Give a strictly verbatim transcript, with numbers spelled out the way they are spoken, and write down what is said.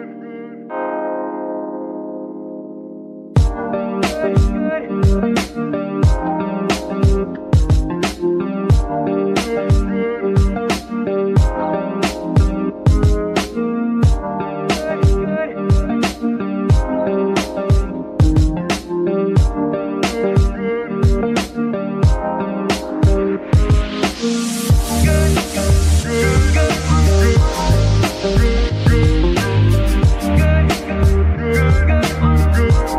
(no speech)